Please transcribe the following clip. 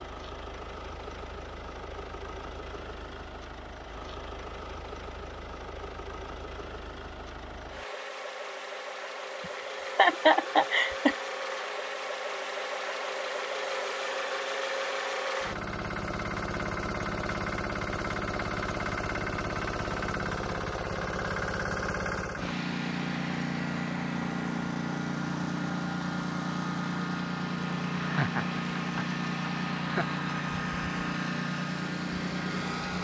(no speech)